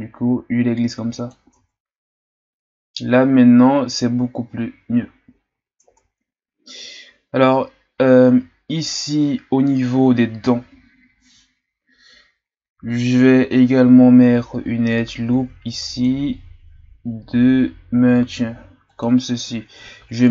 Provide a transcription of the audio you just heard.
Du coup, je les glisse comme ça. Là maintenant, c'est beaucoup plus mieux. Alors, ici au niveau des dents, je vais également mettre une edge loop ici de maintien, comme ceci.